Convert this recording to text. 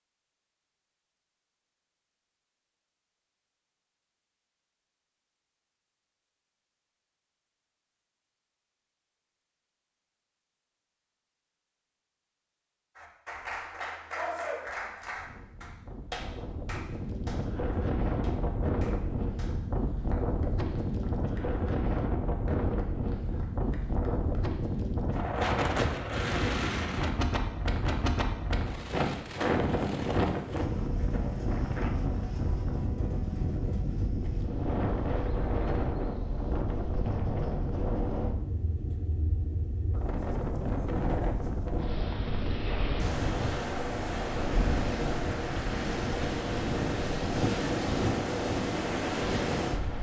(no speech)